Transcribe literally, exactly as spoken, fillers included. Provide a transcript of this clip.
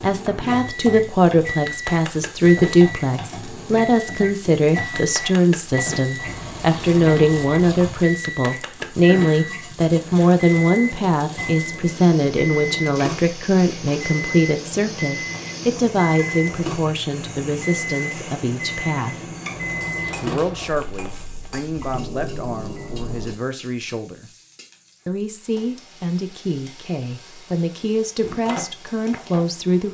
As the path to the quadruplex passes through the duplex, let us consider the Stearns system, after noting one other principle, namely, that if more than one path is presented in which an electric current may complete its circuit, it divides in proportion to the resistance of each path. He whirled sharply, bringing Bob's left arm over his adversary's shoulder. C and a key K. When the key is depressed, current flows through the